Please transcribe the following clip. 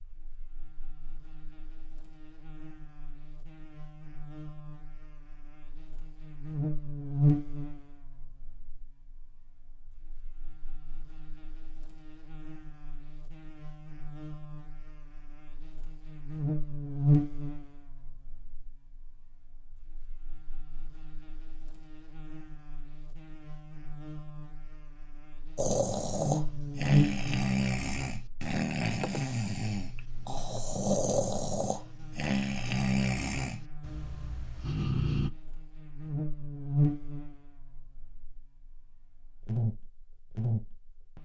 (no speech)